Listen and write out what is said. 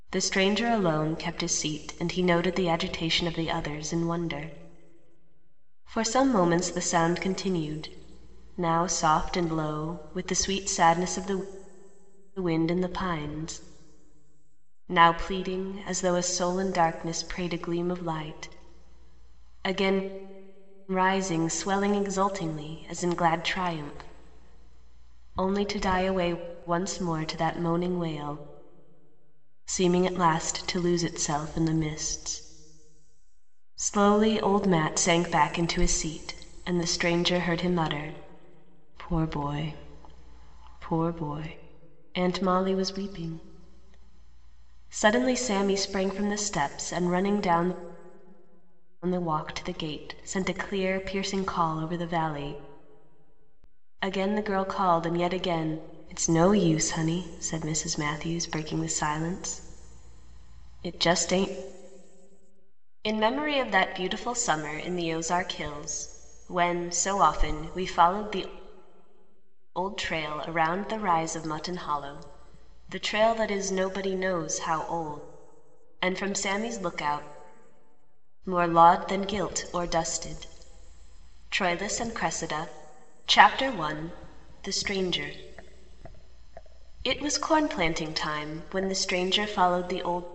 The stranger alone kept his seat, and he noted the agitation of the others in wonder. For some moments the sound continued, now soft and low, with the sweet sadness of the wind in the pines, now pleading, as though a soul in darkness prayed a gleam of light, again rising, swelling exultingly, as in glad triumph, only to die away once more to that moaning wail, seeming at last to lose itself in the mists. Slowly old Matt sank back into his seat, and the stranger heard him mutter, "Poor boy, poor boy." Aunt Molly was weeping. Suddenly Sammy sprang from the steps, and running down the walk to the gate, sent a clear, piercing call over the valley. Again the girl called, and yet again. "It's no use, honey," said Mrs. Matthews, breaking the silence. "It just ain't." In memory of that beautiful summer in the Ozark Hills, when, so often, we followed the old trail around the rise of Mutton Hollow, the trail that is nobody knows how old, and from Sammy's lookout, more laud than gilt or dusted. Troilus and Cressida, Chapter 1, The Stranger. It was corn planting time when the stranger followed the old